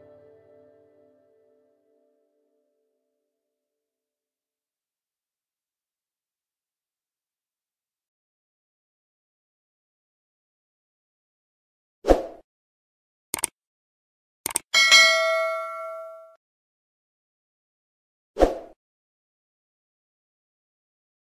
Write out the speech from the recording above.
(no speech)